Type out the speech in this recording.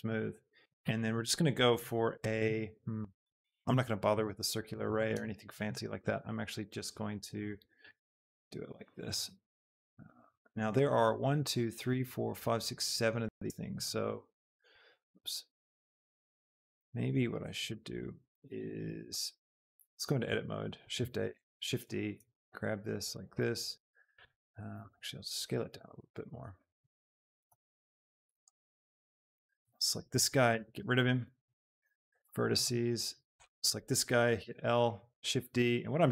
smooth. And then we're just going to go for a, I'm not going to bother with a circular array or anything fancy like that. I'm actually just going to do it like this. Now there are 1, 2, 3, 4, 5, 6, 7 of these things. So oops. Maybe what I should do is, let's go into edit mode, Shift A, Shift D, grab this like this. Actually, I'll scale it down a little bit more. Select this guy, get rid of him. Vertices, select this guy, hit L, Shift D, and what I'm